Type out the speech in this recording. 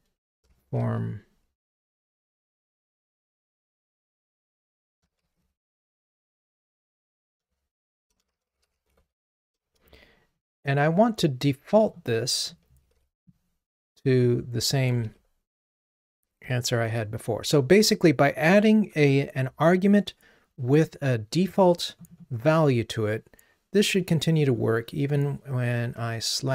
form and I want to default this to the same answer I had before. So basically by adding an argument with a default value to it, this should continue to work even when I